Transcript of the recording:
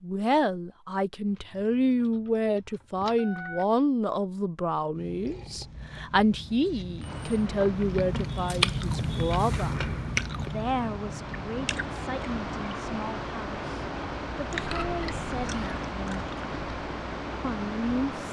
Well, I can tell you where to find one of the brownies, and he can tell you where to find his brother. There was great excitement in the small house, but the boy said nothing.